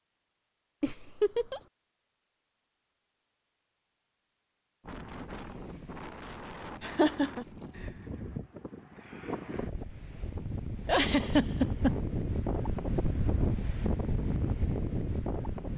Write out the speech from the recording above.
(no speech)